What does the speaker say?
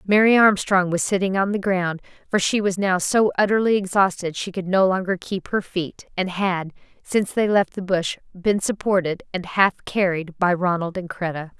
Mary Armstrong was sitting on the ground, for she was now so utterly exhausted she could no longer keep her feet, and had, since they left the bush, been supported and half carried by Ronald and Kreta.